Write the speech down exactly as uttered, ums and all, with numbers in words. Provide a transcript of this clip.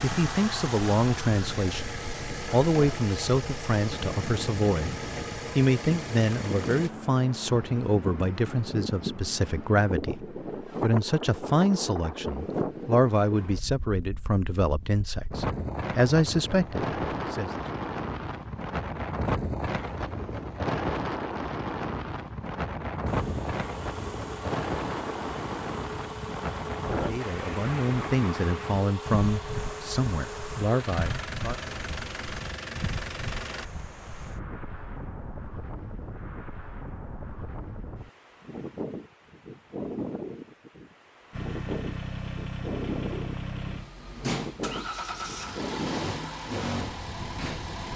If he thinks of a long translation, all the way from the south of France to Upper Savoy, he may think then of a very fine sorting over by differences of specific gravity; but in such a fine selection larvae would be separated from developed insects. "As I suspected," says the data of unknown things that have fallen from somewhere. Larvae lar